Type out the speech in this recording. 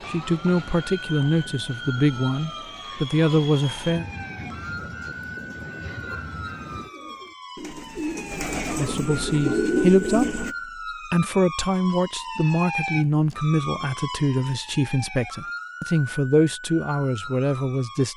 She took no particular notice of the big one, but the other was a fair vegetable seed. He looked up and for a time watched the markedly non-committal attitude of his chief inspector. Waiting for those 2 hours, whatever was this